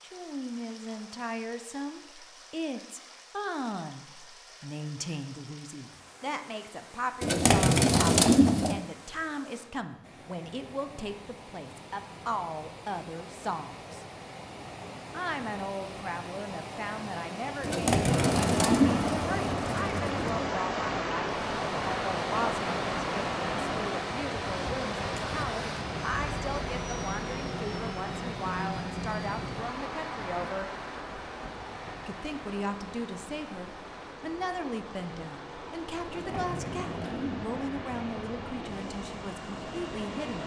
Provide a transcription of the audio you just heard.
Chewing isn't tiresome. It's fun, maintained Woozy. That makes a popular song, and the time is coming when it will take the place of all other songs. I'm an old traveler and have found that I never I still get the wandering fever once in a while and start out to roam the country over. You could think what he ought to do to save her. Another leap bent down and capture the glass cat, rolling around the little creature until she was completely hidden